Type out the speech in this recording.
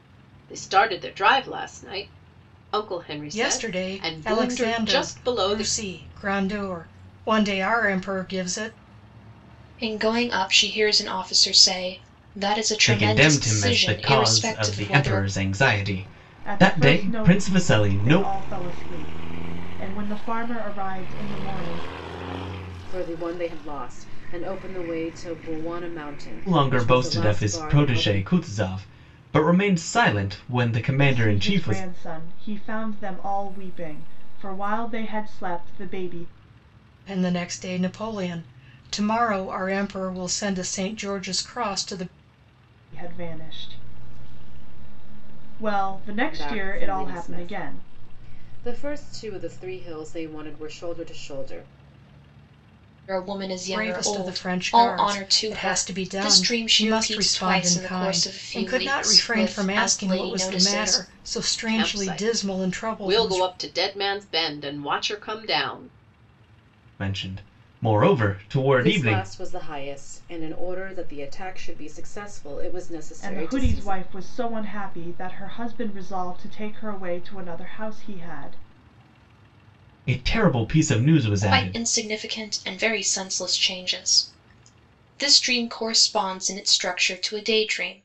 They started their drive last night, Uncle Henry said. Yesterday, and Alexander, just below Russie, Grandeur. One day our emperor gives it. In going up, she hears an officer say, "That is a tremendous decision, irrespective of whether..." They condemned him as the cause of the emperor's anxiety. That day, Prince Vasily all fell asleep, and when the farmer arrived in the morning for the one they had lost, and opened the way to Bulwana Mountain, no longer boasted of his protege Kutuzov, but remained silent when the commander-in-chief was grandson. He found them all weeping, for while they had slept, the baby. And the next day, Napoleon. Tomorrow our emperor will send a St. George's Cross to the... had vanished. Well, the next year it all happened again. The first two of the 3 hills they wanted were shoulder to shoulder. A woman is young or old, of the French all honor to her. It has to be done. This dream she repeats twice in the course of a few weeks, and could not refrain from asking what was the matter, so strangely dismal and troubled. We'll go up to Dead Man's Bend and watch her come down. Mentioned. Moreover, toward evening... This last was the highest, and in order that the attack should be successful, it was necessary to... And the hoodie's wife was so unhappy that her husband resolved to take her away to another house he had. A terrible piece of news was added. Quite insignificant and very senseless changes. This dream corresponds in its structure to a daydream.